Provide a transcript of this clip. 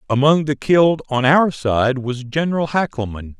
Among the killed on our side was General Hackelman,